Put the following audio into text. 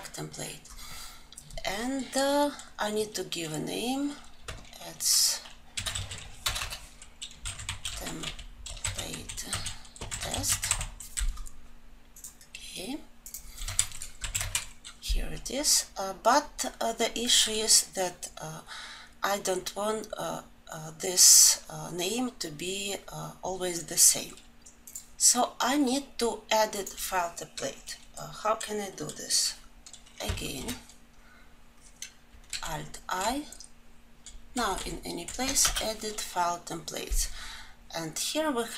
template. And I need to give a name. It's template test. Okay, here it is. But the issue is that I don't want this name to be always the same. So I need to edit file template. How can I do this? Again, Alt-I. Now in any place, edit file templates. And here we